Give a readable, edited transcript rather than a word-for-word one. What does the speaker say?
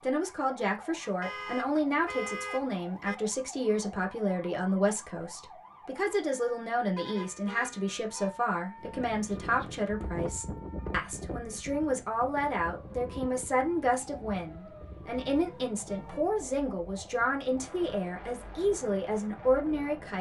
Then it was called Jack for short, and only now takes its full name after 60 years of popularity on the West Coast. Because it is little known in the East and has to be shipped so far, it commands the top cheddar price. Last, when the string was all let out, there came a sudden gust of wind, and in an instant poor Zingle was drawn into the air as easily as an ordinary kite